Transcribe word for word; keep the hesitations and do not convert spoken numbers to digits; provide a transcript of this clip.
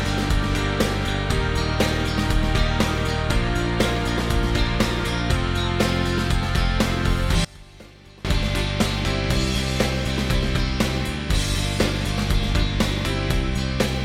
(no speech)